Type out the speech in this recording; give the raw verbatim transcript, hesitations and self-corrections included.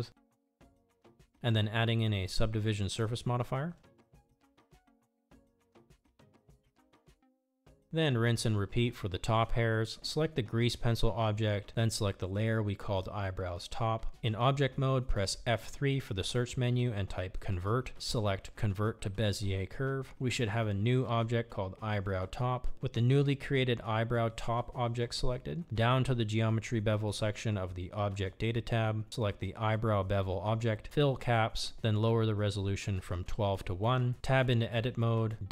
and then adding in a subdivision surface modifier. Then rinse and repeat for the top hairs. Select the grease pencil object, then select the layer we called eyebrows top. In object mode, press F three for the search menu and type convert. Select convert to Bezier curve. We should have a new object called eyebrow top. With the newly created eyebrow top object selected, down to the geometry bevel section of the object data tab, select the eyebrow bevel object, fill caps, then lower the resolution from twelve to one. Tab into edit mode,